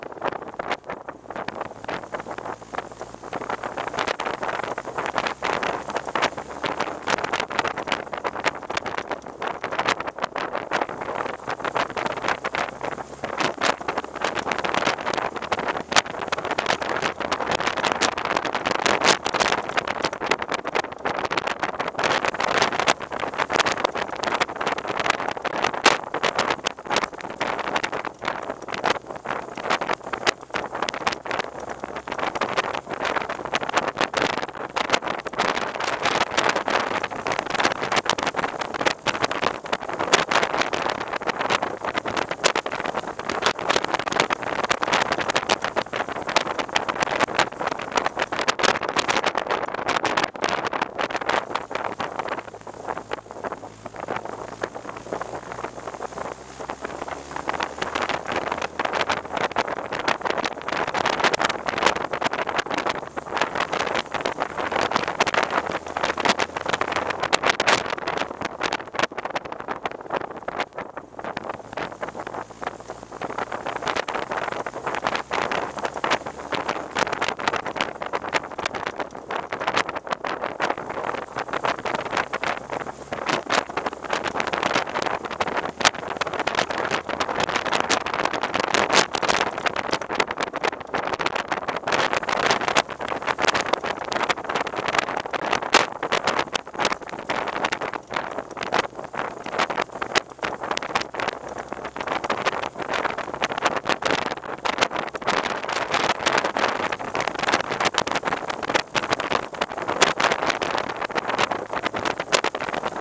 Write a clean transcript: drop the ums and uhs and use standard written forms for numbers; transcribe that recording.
(no speech)